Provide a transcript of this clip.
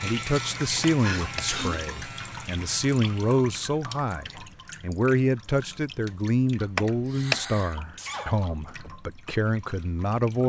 but he touched the ceiling with the spray, and the ceiling rose so high, and where he had touched it there gleamed a golden star. Home! But Karen could not avoid